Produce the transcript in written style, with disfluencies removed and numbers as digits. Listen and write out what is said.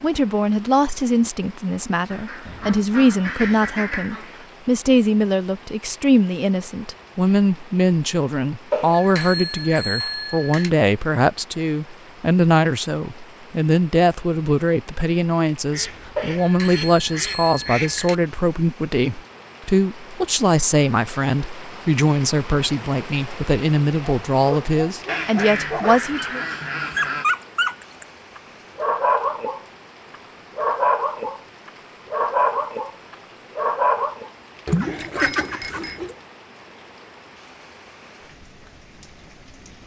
Winterbourne had lost his instinct in this matter, and his reason could not help him. Miss Daisy Miller looked extremely innocent. Women, men, children, all were herded together, for one day, perhaps 2, and a night or so, and then death would obliterate the petty annoyances, the womanly blushes caused by this sordid propinquity. What shall I say, my friend?" rejoined Sir Percy Blakeney, with that inimitable drawl of his. And yet, was he to...